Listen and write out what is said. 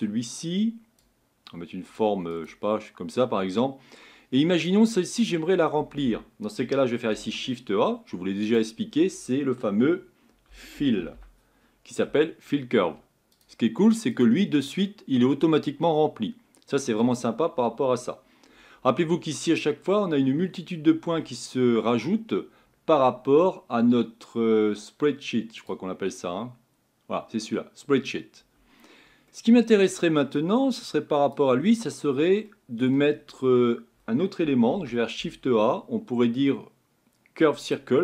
celui-ci. On va mettre une forme, je sais pas, comme ça par exemple. Et imaginons celle-ci, j'aimerais la remplir. Dans ces cas-là, je vais faire ici Shift A. Je vous l'ai déjà expliqué, c'est le fameux fill qui s'appelle fill curve. Ce qui est cool, c'est que lui, de suite, il est automatiquement rempli. Ça, c'est vraiment sympa par rapport à ça. Rappelez-vous qu'ici, à chaque fois, on a une multitude de points qui se rajoutent par rapport à notre spreadsheet. Je crois qu'on appelle ça. Hein. Voilà, c'est celui-là, spreadsheet. Ce qui m'intéresserait maintenant, ce serait par rapport à lui, ça serait de mettre un autre élément. Je vais faire Shift A. On pourrait dire Curve Circle.